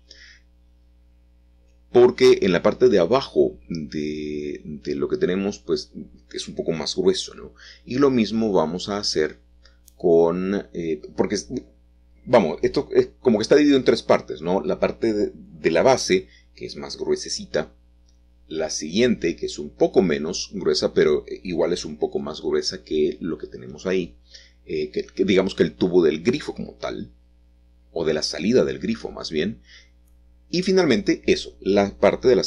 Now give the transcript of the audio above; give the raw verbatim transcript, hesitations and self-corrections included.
Porque en la parte de abajo de, de lo que tenemos, pues es un poco más grueso, ¿no? Y lo mismo vamos a hacer con... Eh, porque, vamos, esto es como que está dividido en tres partes, ¿no? La parte de, de la base, que es más gruesecita. La siguiente, que es un poco menos gruesa, pero igual es un poco más gruesa que lo que tenemos ahí. Eh, que, que digamos que el tubo del grifo como tal, o de la salida del grifo más bien. Y finalmente eso, la parte de la